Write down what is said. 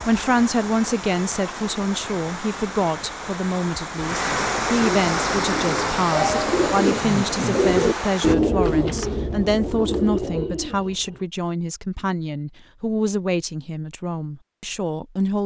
When Franz had once again set foot on shore, he forgot, for the moment at least, the events which had just passed, while he finished his affairs of pleasure at Florence, and then thought of nothing but how he should rejoin his companion, who was awaiting him at Rome. Shore and